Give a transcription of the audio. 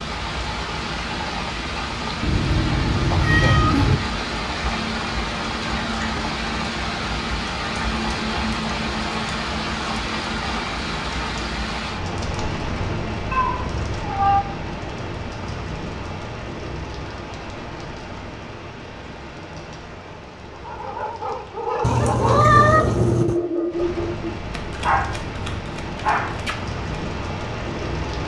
(no speech)